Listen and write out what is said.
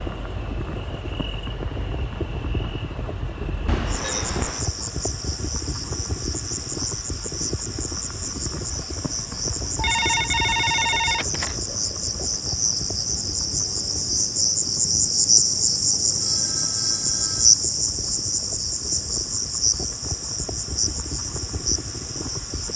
(no speech)